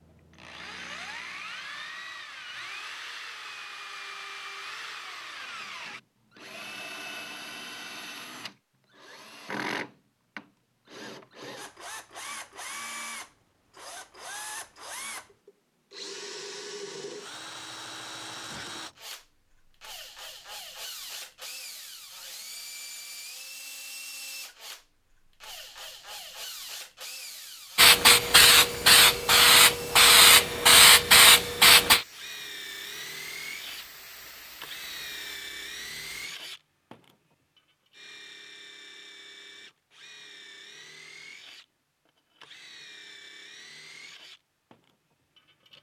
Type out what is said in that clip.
(no speech)